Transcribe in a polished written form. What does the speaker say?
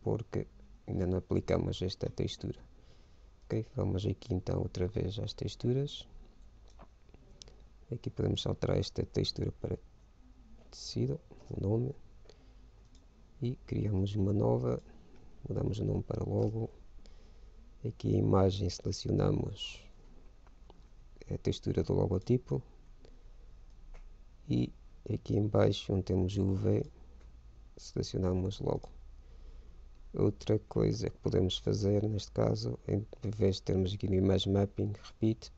porque ainda não aplicamos esta textura. Ok, vamos aqui então outra vez às texturas. Aqui podemos alterar esta textura para tecido, o nome, e criamos uma nova, mudamos o nome para logo. Aqui a imagem selecionamos a textura do logotipo e aqui em baixo onde temos o UV selecionamos logo. Outra coisa que podemos fazer neste caso, em vez de termos aqui no Image Mapping, Repeat,